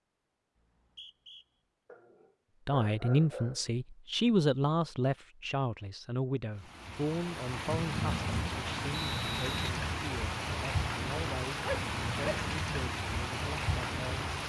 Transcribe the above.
Died in infancy, she was at last left childless and a widow, born on foreign customs which seemed to take its cure, left in old age, greatly children with the loss of her